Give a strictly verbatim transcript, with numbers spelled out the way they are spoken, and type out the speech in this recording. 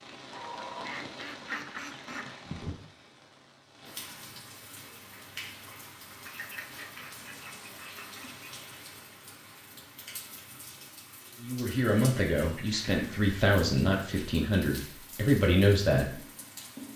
You were here a month ago. You spent three thousand, not fifteen hundred. Everybody knows that.